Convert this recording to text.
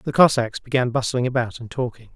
The Cossacks began bustling about and talking.